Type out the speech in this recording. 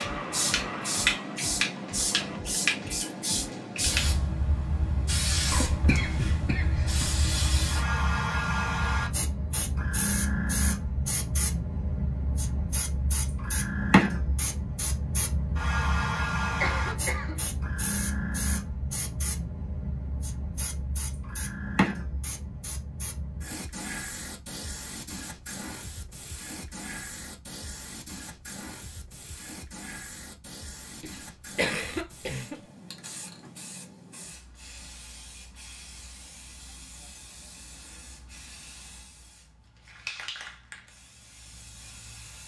(no speech)